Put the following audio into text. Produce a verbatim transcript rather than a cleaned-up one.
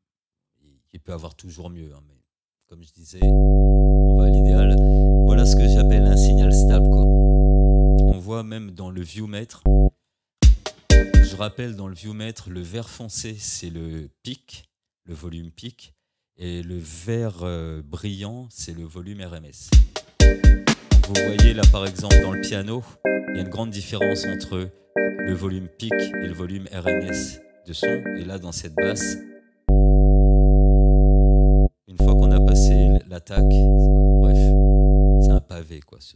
il peut y avoir toujours mieux, hein, mais comme je disais, on va à l'idéal. Voilà ce que j'appelle un signal stable, quoi. On voit même dans le viewmètre, je rappelle dans le viewmètre, le vert foncé, c'est le pic, le volume pic, et le vert euh, brillant, c'est le volume R M S. Vous voyez là par exemple dans le piano, il y a une grande différence entre le volume pic et le volume R M S de son, et là dans cette basse, une fois qu'on a passé l'attaque, bref, c'est un pavé quoi.